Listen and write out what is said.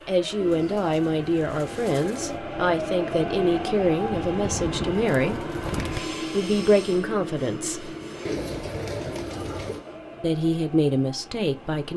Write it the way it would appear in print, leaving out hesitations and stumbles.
As you and I, my dear, are friends, I think that any carrying of a message to Mary would be breaking confidence. That he had made a mistake by